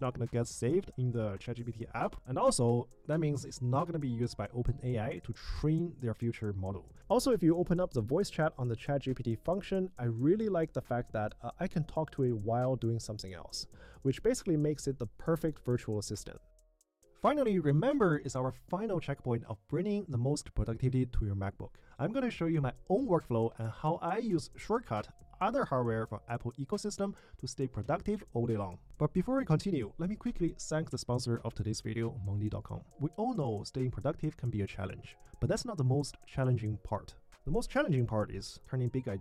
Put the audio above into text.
not going to get saved in the ChatGPT app. And also, that means it's not going to be used by OpenAI to train their future model. Also, if you open up the voice chat on the ChatGPT function, I really like the fact that I can talk to it while doing something else, which basically makes it the perfect virtual assistant. Finally, remember is our final checkpoint of bringing the most productivity to your MacBook. I'm going to show you my own workflow and how I use Shortcut, other hardware from Apple ecosystem to stay productive all day long. But before we continue, let me quickly thank the sponsor of today's video, Monday.com. We all know staying productive can be a challenge, but that's not the most challenging part. The most challenging part is turning big ideas